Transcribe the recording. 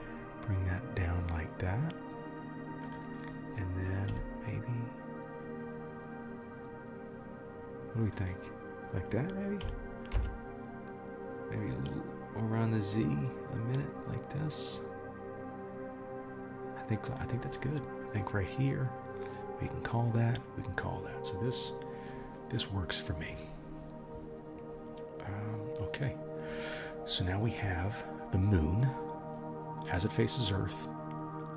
Bring that down like that. And then maybe, what do we think? Like that maybe? Maybe a little around the Z, a minute like this. I think that's good. I think right here, we can call that, So this works for me. Okay, so now we have the moon as it faces Earth